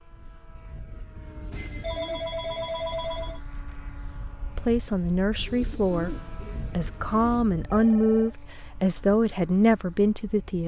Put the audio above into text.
Place on the nursery floor, as calm and unmoved as though it had never been to the theater.